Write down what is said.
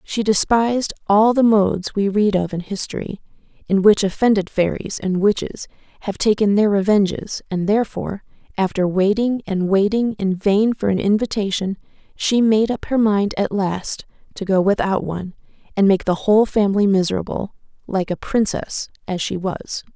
She despised all the modes we read of in history, in which offended fairies and witches have taken their revenges, and therefore, after waiting and waiting in vain for an invitation, she made up her mind at last to go without one, and make the whole family miserable, like a princess as she was.